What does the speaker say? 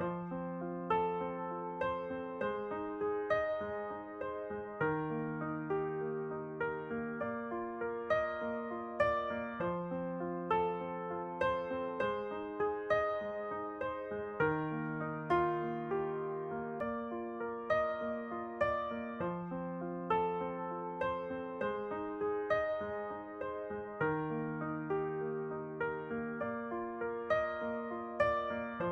(no speech)